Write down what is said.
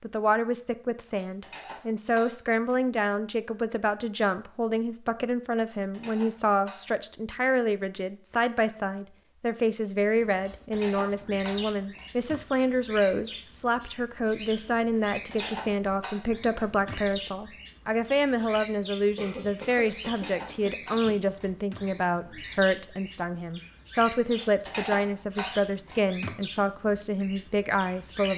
but the water was thick with sand, and so, scrambling down, Jacob was about to jump, holding his bucket in front of him, when he saw, stretched entirely rigid, side by side, their faces very red, an enormous man and woman. Mrs. Flanders rose, slapped her coat this side and that to get the sand off, and picked up her black parasol. Agafea Mikhailovna's allusion to the very subject he had only just been thinking about hurt and stung him. Felt with his lips the dryness of his brother's skin, and saw close to him his big eyes full of